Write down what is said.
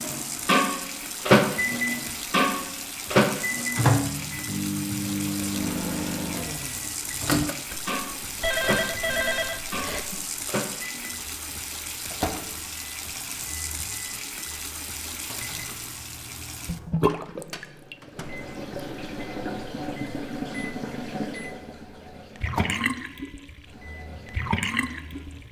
(no speech)